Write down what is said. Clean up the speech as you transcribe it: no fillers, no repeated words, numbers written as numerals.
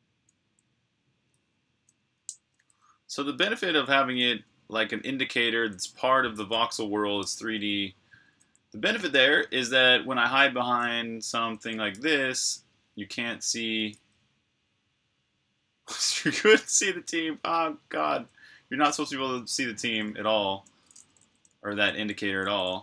So the benefit of having it like an indicator that's part of the voxel world, it's 3D. The benefit there is that when I hide behind something like this, you can't see. You couldn't see the team. Oh God, you're not supposed to be able to see the team at all, or that indicator at all.